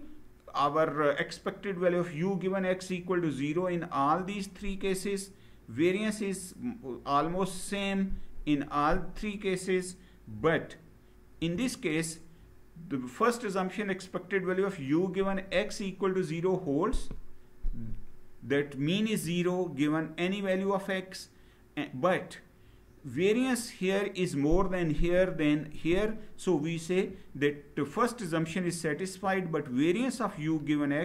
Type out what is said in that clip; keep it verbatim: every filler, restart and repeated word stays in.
our expected value of u given x equal to zero in all these three cases. Variance is almost same in all three cases, but in this case the first assumption, expected value of u given x equal to zero, holds. That mean is zero given any value of x, but variance here is more than here than here, so we say that the first assumption is satisfied, but variance of u given x